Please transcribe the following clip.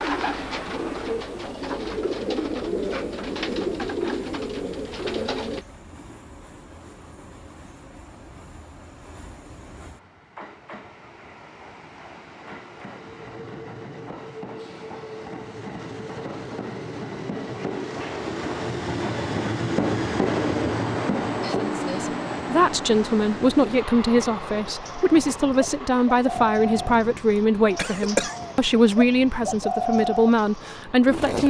That gentleman was not yet come to his office. Would Mrs. Tulliver sit down by the fire in his private room and wait for him? She was really in presence of the formidable man, and reflecting